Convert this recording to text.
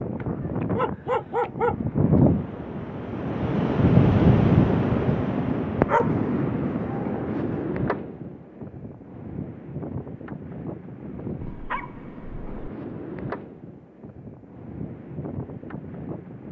(no speech)